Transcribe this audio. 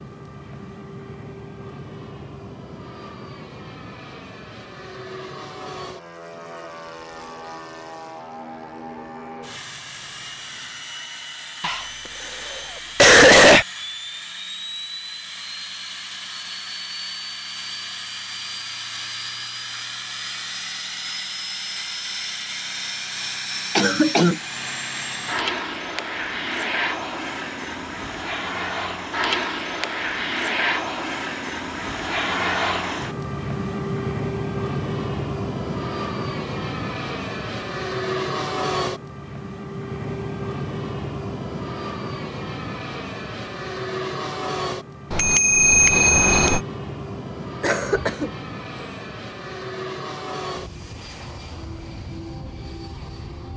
(no speech)